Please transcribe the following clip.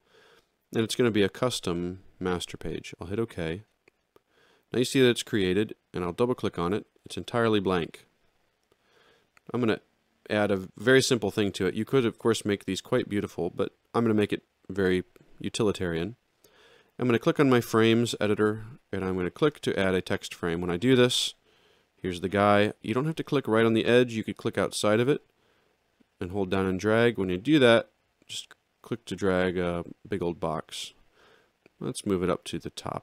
And it's going to be a custom master page. I'll hit OK. Now you see that it's created, and I'll double click on it. It's entirely blank. I'm going to add a very simple thing to it. You could, of course, make these quite beautiful, but I'm going to make it very utilitarian. I'm going to click on my frames editor, and I'm going to click to add a text frame. When I do this, here's the guy. You don't have to click right on the edge. You could click outside of it and hold down and drag. When you do that, just click to drag a big old box. Let's move it up to the top.